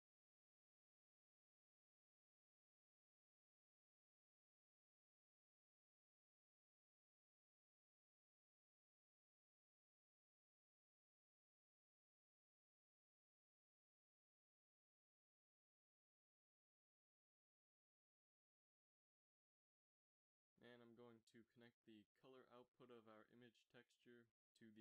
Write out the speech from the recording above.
And I'm going to connect the color output of our image texture to the